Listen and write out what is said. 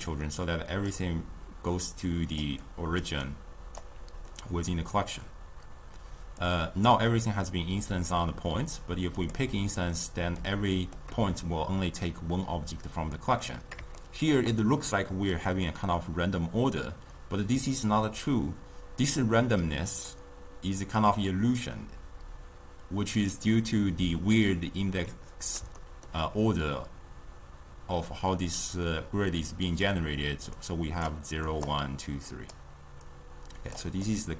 children so that everything goes to the origin within the collection. Not everything has been instanced on the points, but if we pick instance, then every point will only take one object from the collection. Here it looks like we're having a kind of random order, but this is not true. This randomness is a kind of illusion, which is due to the weird index order of how this grid is being generated. So we have 0, 1, 2, 3. Okay, so this is the